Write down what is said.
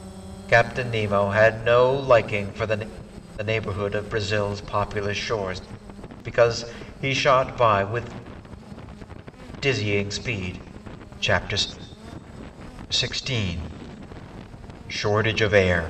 Captain Nemo had no liking for the neighborhood of Brazil's populous shores, because he shot by with dizzying speed. Chapter 16. Shortage of air.